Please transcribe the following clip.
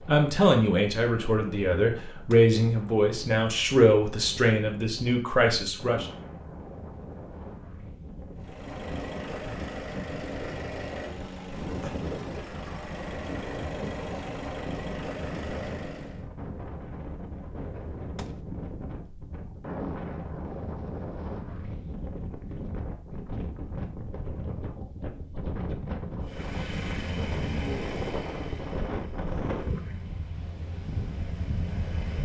"I'm telling you, ain't I?" retorted the other, raising a voice now shrill with the strain of this new crisis rushing.